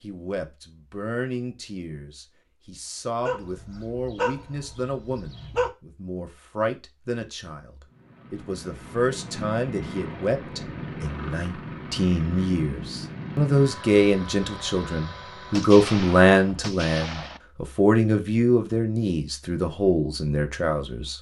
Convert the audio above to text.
He wept burning tears. He sobbed with more weakness than a woman, with more fright than a child. It was the first time that he had wept in 19 years. One of those gay and gentle children who go from land to land, affording a view of their knees through the holes in their trousers.